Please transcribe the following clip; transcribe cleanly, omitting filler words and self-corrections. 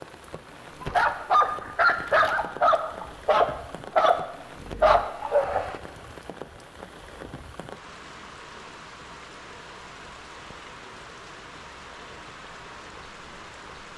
(no speech)